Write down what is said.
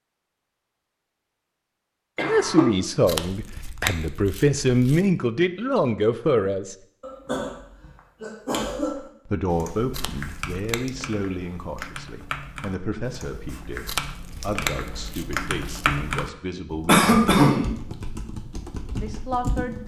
Kasumi song, and the Professor mingled it longer for us. The door opened very slowly and cautiously, and the Professor peeped in, a dark, stupid face being just visible. They slaughtered